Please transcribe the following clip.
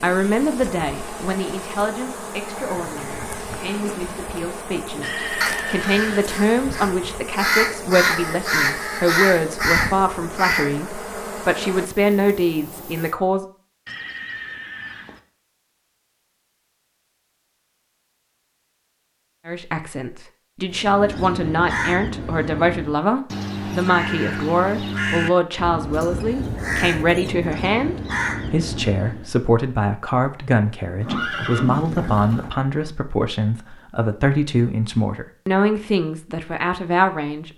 I remember the day when the Intelligence Extraordinary came with Mr. Peel's speeches, containing the terms on which the Catholics were to be lessened. Her words were far from flattery, but she would spare no deeds in the cause. Irish accent. Did Charlotte want a knight-errant or a devoted lover? The Marquis of Douro or Lord Charles Wellesley came ready to her hand. His chair, supported by a carved gun carriage, was modelled upon the ponderous proportions of a 32-inch mortar. Knowing things that were out of our range,